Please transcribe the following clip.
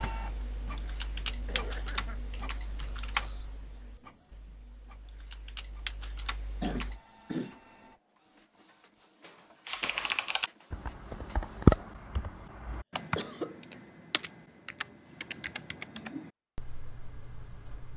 (no speech)